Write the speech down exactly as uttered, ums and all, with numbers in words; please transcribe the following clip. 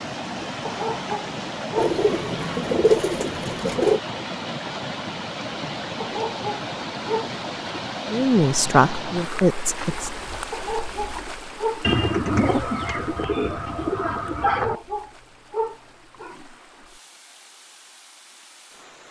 Really struck with its its